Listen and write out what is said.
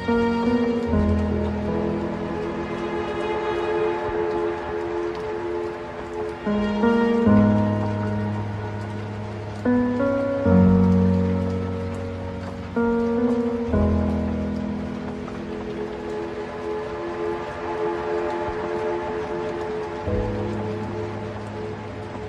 (no speech)